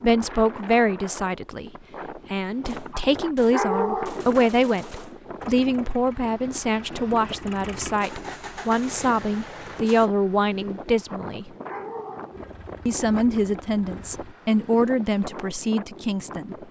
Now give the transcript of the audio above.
Ben spoke very decidedly, and, taking Billy's arm, away they went, leaving poor Bab and Sanch to watch them out of sight, one sobbing, the other whining dismally. He summoned his attendants, and ordered them to proceed to Kingston.